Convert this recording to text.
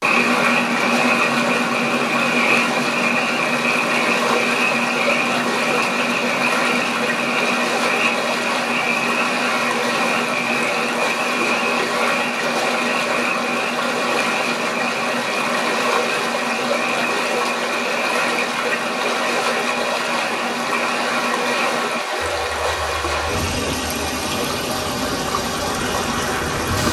(no speech)